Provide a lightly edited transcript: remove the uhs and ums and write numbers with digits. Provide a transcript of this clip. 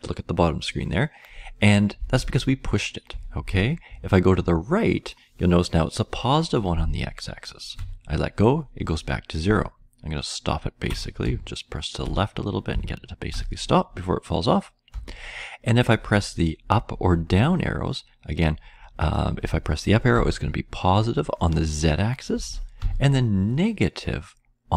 look at the bottom screen there. And that's because we pushed it, okay? If I go to the right, you'll notice now it's a positive 1 on the x-axis. I let go, it goes back to 0. I'm going to stop it basically. Just press to the left a little bit and get it to basically stop before it falls off. And if I press the up or down arrows, again, if I press the up arrow, it's going to be positive on the z-axis and then negative